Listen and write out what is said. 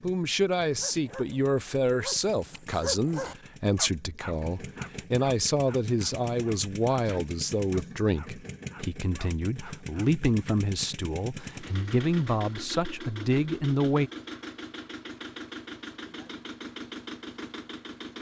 "Whom should I seek but your fair self, cousin?" answered Tikal, and I saw that his eye was wild as though with drink. He continued, leaping from his stool and giving Bob such a dig in the waist